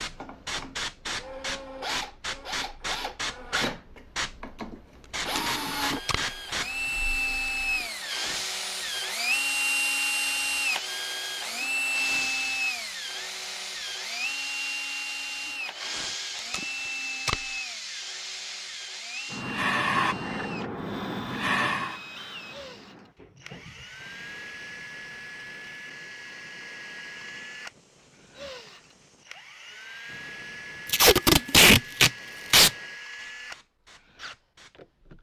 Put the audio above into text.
(no speech)